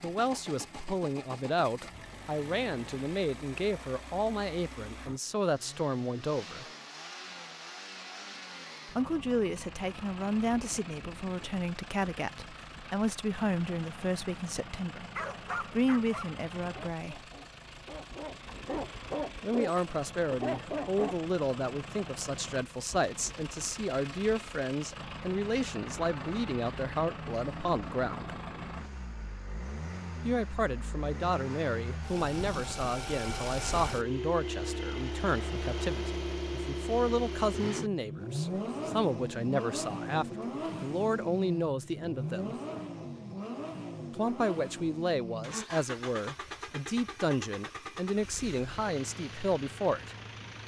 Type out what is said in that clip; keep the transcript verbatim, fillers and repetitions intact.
But while she was pulling of it out, I ran to the maid and gave her all my apron, and so that storm went over. Uncle Julius had taken a run down to Sydney before returning to Kattegat, and was to be home during the first week in September, bringing with him Everard Grey. When we are in prosperity, oh the little that we think of such dreadful sights, and to see our dear friends and relations lie bleeding out their heart blood upon the ground. Here I parted from my daughter Mary, whom I never saw again till I saw her in Dorchester, returned from captivity, and from four little cousins and neighbours, some of which I never saw after. The Lord only knows the end of them. The swamp by which we lay was, as it were, a deep dungeon, and an exceeding high and steep hill before it.